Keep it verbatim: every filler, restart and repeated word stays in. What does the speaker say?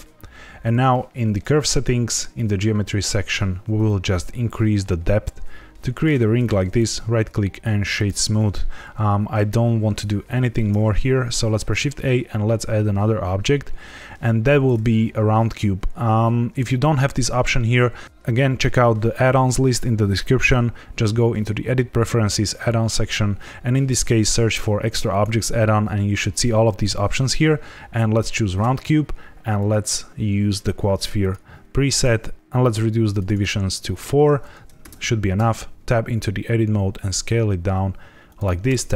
And now in the curve settings, in the geometry section, we will just increase the depth. To create a ring like this, right click and shade smooth. Um, I don't want to do anything more here, so let's press Shift A and let's add another object, and that will be a round cube. Um, if you don't have this option here, again, check out the add-ons list in the description. Just go into the Edit Preferences add-on section, and in this case search for Extra Objects add-on, and you should see all of these options here. And let's choose round cube, and let's use the quad sphere preset, and let's reduce the divisions to four. Should be enough. Tap into the edit mode and scale it down like this.